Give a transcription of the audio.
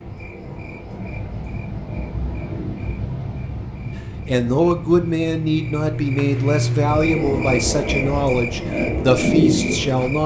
And though a good man need not be made less valuable by such a knowledge, the feast shall not